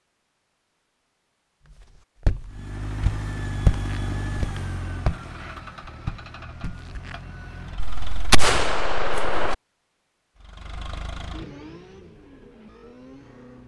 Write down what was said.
(no speech)